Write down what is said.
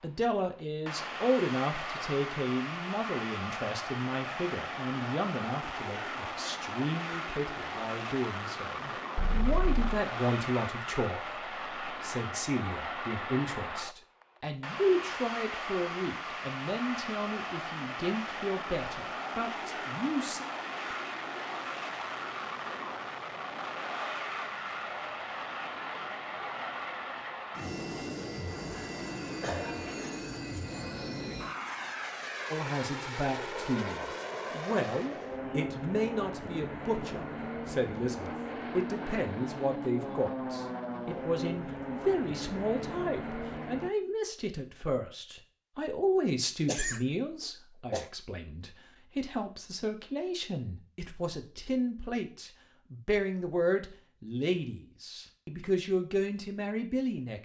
Adela is old enough to take a motherly interest in my figure, and young enough to look extremely pretty while doing so. "Why did that want a lot of chalk?" said Celia with interest. "And you try it for a week, and then tell me if you didn't feel better. But you said..." Or has its back to you? "Well, it may not be a butcher," said Elizabeth. "It depends what they've got." "It was in very small type, and I missed it at first. I always stoop meals," I explained. "It helps the circulation." "It was a tin plate bearing the word ladies, because you're going to marry Billy next